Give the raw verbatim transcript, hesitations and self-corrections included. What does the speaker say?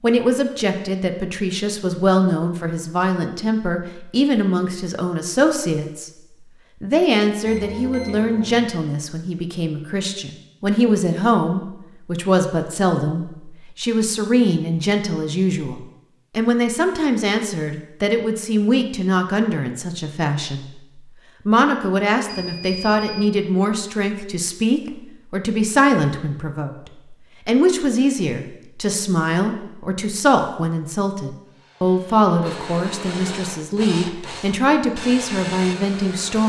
When it was objected that Patricius was well known for his violent temper, even amongst his own associates, they answered that he would learn gentleness when he became a Christian. When he was at home, which was but seldom, she was serene and gentle as usual. And when they sometimes answered that it would seem weak to knock under in such a fashion, Monica would ask them if they thought it needed more strength to speak or to be silent when provoked, and which was easier, to smile or to sulk when insulted. Bold followed, of course, their mistress's lead and tried to please her by inventing stories.